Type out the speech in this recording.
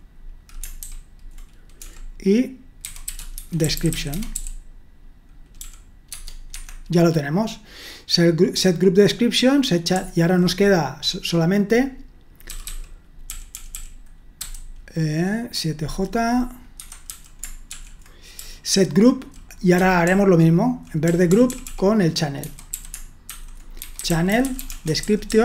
Y description. Ya lo tenemos. Set group description, y ahora nos queda solamente 7j set group, y ahora haremos lo mismo, en vez de group, con el channel description.